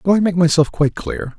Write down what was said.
Though I make myself quite clear,